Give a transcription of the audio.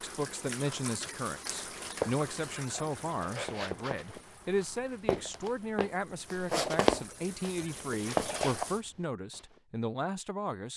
Books that mention this occurrence. No exception so far, so I've read. It is said that the extraordinary atmospheric effects of 1883 were first noticed in the last of August